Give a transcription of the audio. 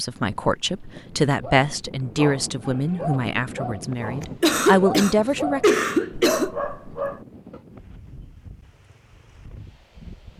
of my courtship to that best and dearest of women whom I afterwards married, I will endeavor to